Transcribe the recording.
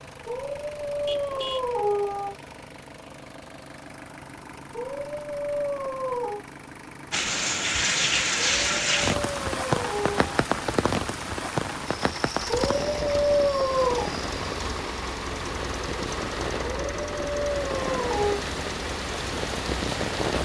(no speech)